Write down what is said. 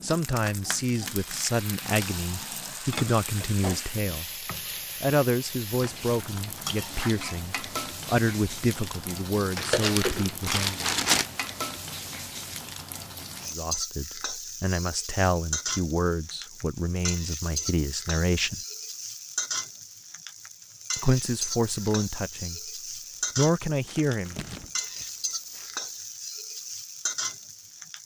Sometimes, seized with sudden agony, he could not continue his tale. At others, his voice broken, yet piercing, uttered with difficulty the words so replete with anguish. Exhausted, and I must tell in a few words what remains of my hideous narration. Quince is forcible and touching, nor can I hear him